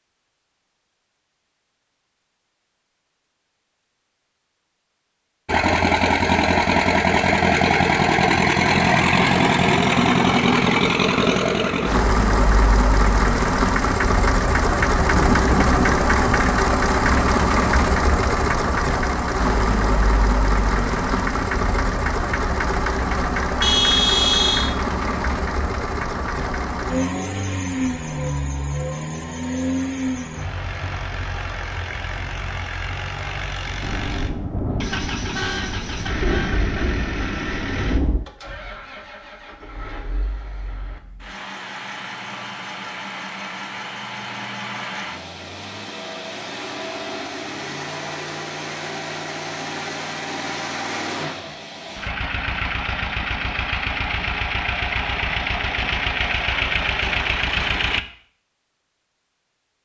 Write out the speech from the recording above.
(no speech)